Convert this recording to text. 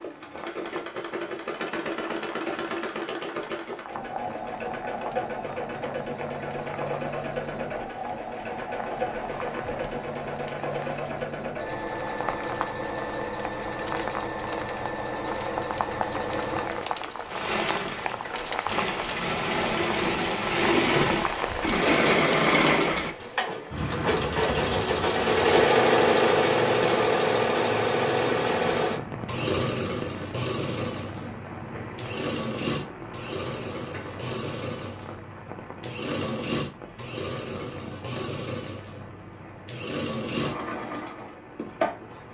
(no speech)